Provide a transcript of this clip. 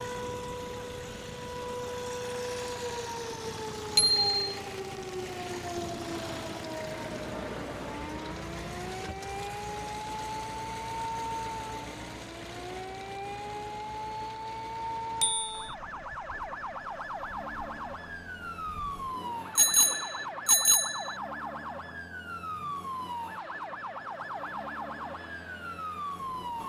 (no speech)